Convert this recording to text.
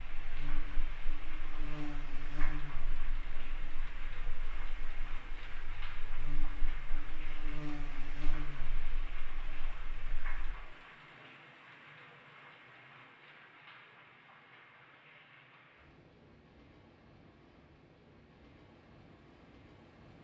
(no speech)